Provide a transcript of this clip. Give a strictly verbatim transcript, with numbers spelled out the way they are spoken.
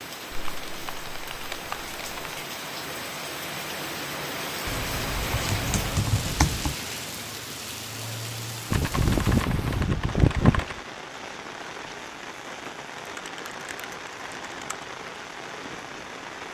(no speech)